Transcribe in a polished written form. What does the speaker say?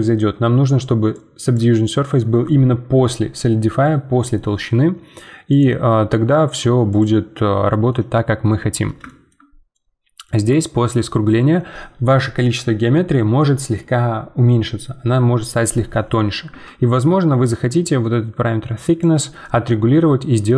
произойдет. Нам нужно, чтобы Subdivision Surface был именно после Solidify, после толщины, и тогда все будет работать так, как мы хотим. Здесь после скругления ваше количество геометрии может слегка уменьшиться, она может стать слегка тоньше. И возможно вы захотите вот этот параметр thickness отрегулировать и сделать